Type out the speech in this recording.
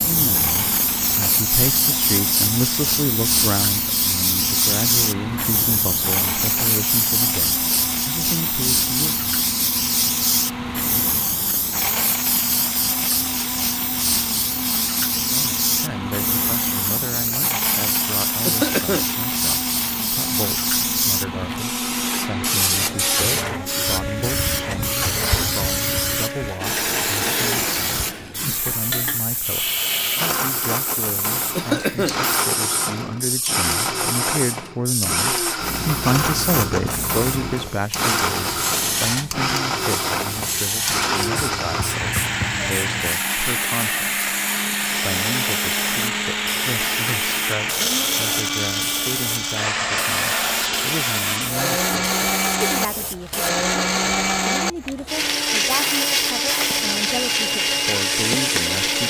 As he paced the streets and listlessly looked round on the gradually increasing bustle and preparation for the day, everything appeared to you. Then begs the question whether I might have brought all this stuff myself. Not bolts, muttered Arthur, fancying as he stood, bottom bolts, chains, bars, double lock, and put under my coat. He jocularly passed me 6 foot or 2 under the chin, and appeared before the noise, inclined to celebrate the close of his bachelor days by imprinting a kiss on his shriveled on the other side, there's the per contract, by means of his pretty foot. Yes, cried Arthur, shading his eyes with his mouth. It is an would you rather be if you were really beautiful, or dazzling as cover, and angelically good? For believe me, as she